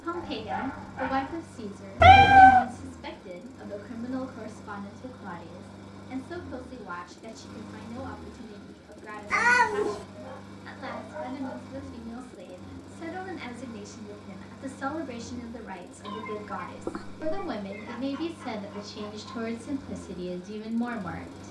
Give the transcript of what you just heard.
Pompeian, the wife of Caesar, was suspected of a criminal correspondence with Claudius, and so closely watched that she could find no opportunity of gratifying her passion. At last, Benvenuto, the female slave, settled an assignation with him at the celebration of the rites of the good goddess. For the women, it may be said that the change towards simplicity is even more marked.